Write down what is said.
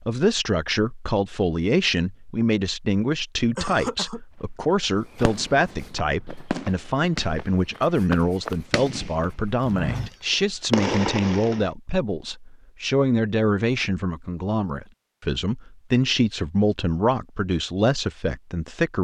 Of this structure, called foliation, we may distinguish two types, a coarser feldspathic type and a fine type in which other minerals than feldspar predominate. Schists may contain rolled-out pebbles, showing their derivation from a conglomerate. Thin sheets of molten rock produce less effect than thicker